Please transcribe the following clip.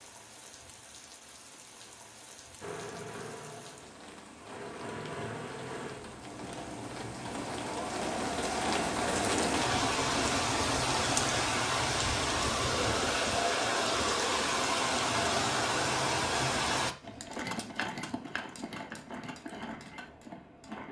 (no speech)